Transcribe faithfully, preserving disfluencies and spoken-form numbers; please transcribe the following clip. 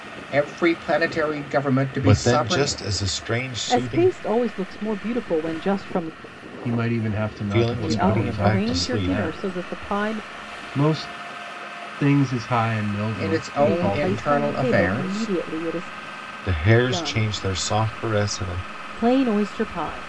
every planetary government to be but sovereign. But then just as a strange soothing... As space always looks more beautiful when just from... You might even have to knock the outer arrange your dinner so that the pride... Most things is high and mildew. In its own internal affairs. Immediately it is the hares done. Change their soft caress in a plain oyster pie.